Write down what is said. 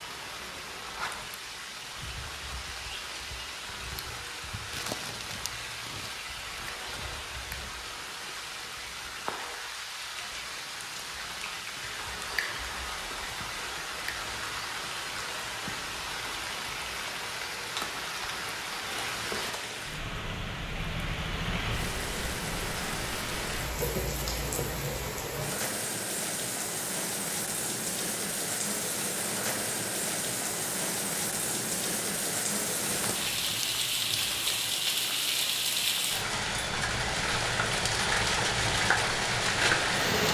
(no speech)